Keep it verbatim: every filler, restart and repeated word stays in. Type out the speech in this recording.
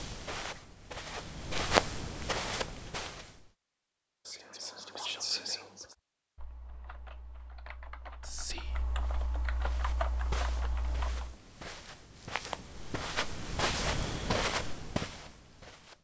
C.